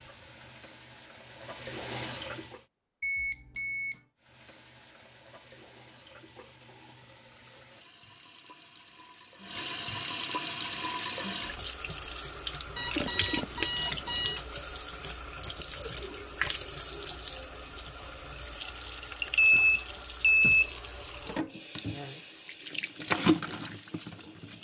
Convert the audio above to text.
Right.